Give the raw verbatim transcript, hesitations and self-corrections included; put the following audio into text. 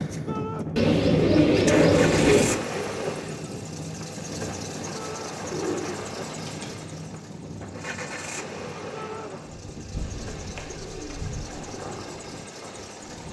(no speech)